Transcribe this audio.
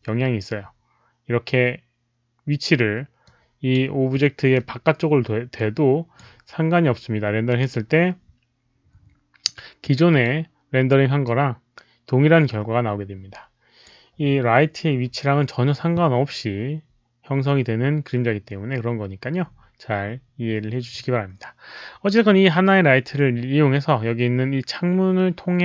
영향이 있어요. 이렇게 위치를 이 오브젝트의 바깥쪽을 대도 상관이 없습니다. 렌더링 했을 때 기존에 렌더링 한 거랑 동일한 결과가 나오게 됩니다. 이 라이트의 위치랑은 전혀 상관없이 형성이 되는 그림자이기 때문에 그런 거니까요. 잘 이해를 해 주시기 바랍니다. 어쨌건 이 하나의 라이트를 이용해서 여기 있는 이 창문을 통해